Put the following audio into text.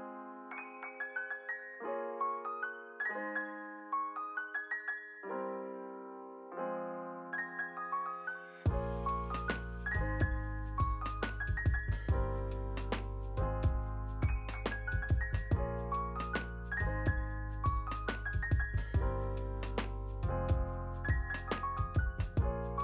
(no speech)